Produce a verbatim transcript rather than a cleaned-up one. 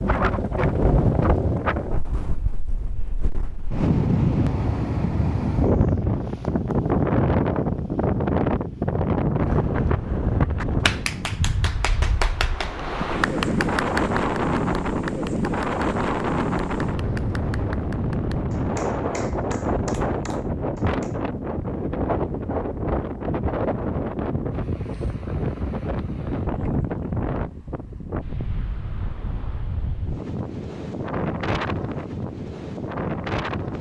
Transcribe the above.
(no speech)